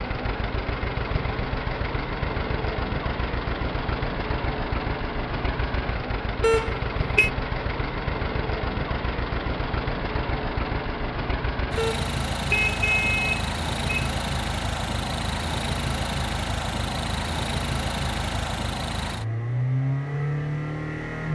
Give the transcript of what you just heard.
(no speech)